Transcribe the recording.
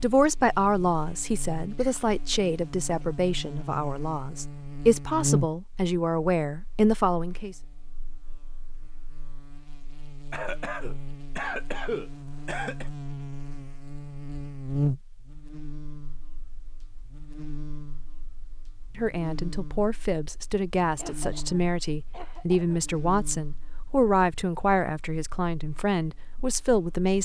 Divorce by our laws, he said, with a slight shade of disapprobation of our laws, is possible, as you are aware, in the following cases. Her aunt until poor Phibbs stood aghast at such temerity, and even Mr. Watson, who arrived to inquire after his client and friend, was filled with amazement.